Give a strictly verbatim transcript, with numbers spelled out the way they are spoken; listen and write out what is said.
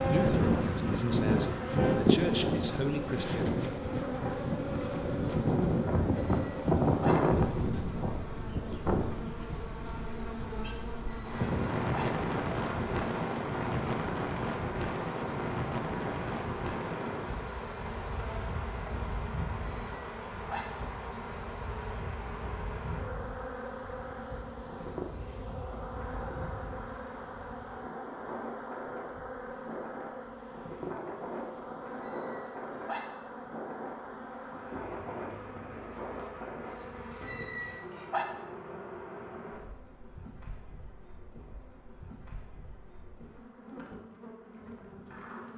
Luther argues and says, the Church is wholly Christian.